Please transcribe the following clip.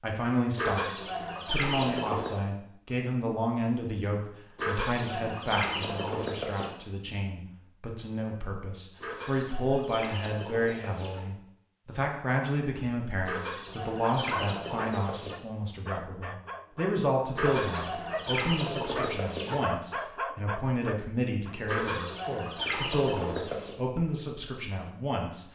I finally stopped, put him on the offside, gave him the long end of the yoke, and tied his head back with a halter strap to the chain, but to no purpose, for he pulled by the head very heavily. The fact gradually became apparent that the loss of that fine ox was almost irreparable. They resolved to build one, opened the subscription at once, and appointed a committee to carry the work forward.